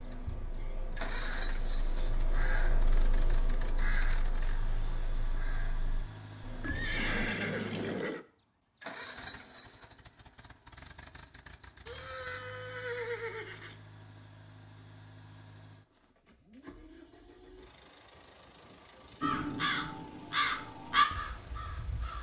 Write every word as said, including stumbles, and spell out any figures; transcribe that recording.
(no speech)